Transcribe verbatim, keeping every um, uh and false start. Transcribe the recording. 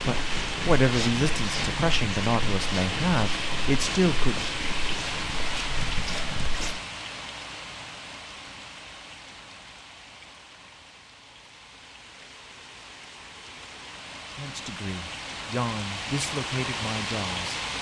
But whatever resistance to crushing the Nautilus may have, it still could... Tenth degree. Yawn dislocated my jaws.